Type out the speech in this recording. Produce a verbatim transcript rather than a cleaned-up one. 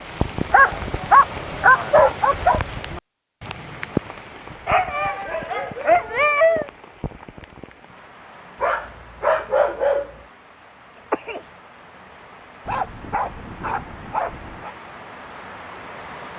(no speech)